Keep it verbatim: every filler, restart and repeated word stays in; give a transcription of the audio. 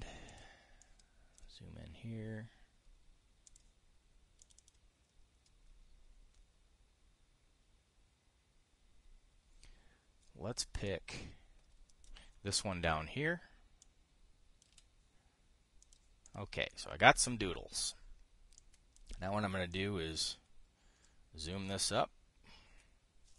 Zoom in here. Let's pick this one down here. Okay, so I got some doodles. Now what I'm going to do is zoom this up.